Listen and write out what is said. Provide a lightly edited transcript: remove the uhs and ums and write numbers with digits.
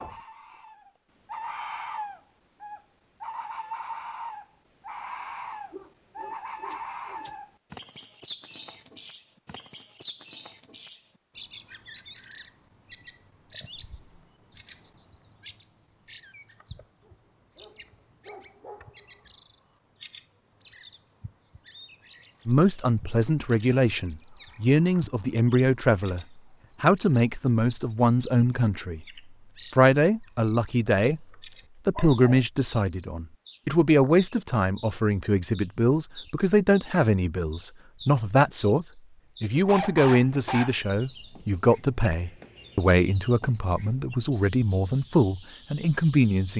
Most unpleasant regulation, yearnings of the embryo traveller, how to make the most of one's own country. Friday, a lucky day, the pilgrimage decided on. It would be a waste of time offering to exhibit bills because they don't have any bills, not of that sort. If you want to go in to see the show, you've got to pay. The way into a compartment that was already more than full and inconveniencing